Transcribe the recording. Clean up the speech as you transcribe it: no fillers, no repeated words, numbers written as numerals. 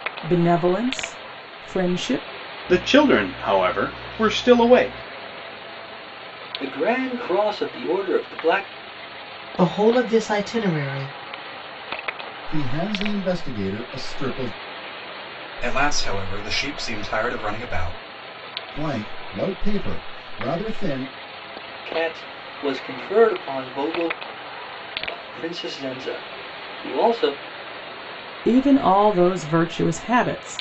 benevolence, friendship. The children, however, were still awake. The Grand Cross of the Order of the Black. The whole of this itinerary. He hands the investigator a strip of... At last, however, the sheep seemed tired of running about. Blank, white paper, rather thin. Cat was conferred upon Vogel by Princess Zenza, who also... Even all those virtuous habits